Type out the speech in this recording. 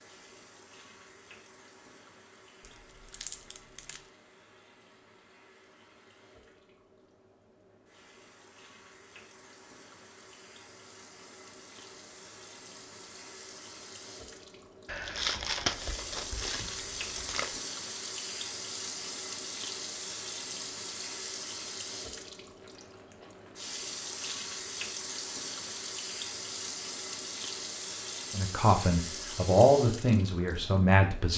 In a coffin of all the things we are so mad to possess.